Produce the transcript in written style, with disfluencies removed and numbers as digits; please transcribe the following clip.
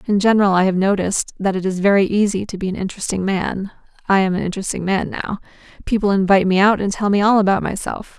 In general, I have noticed that it is very easy to be an interesting man. I am an interesting man now. People invite me out and tell me all about myself.